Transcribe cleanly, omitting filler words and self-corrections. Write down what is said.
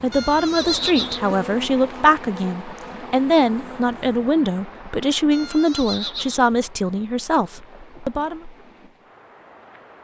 At the bottom of the street, however, she looked back again, and then, not at a window, but issuing from the door, she saw Miss Tilney herself.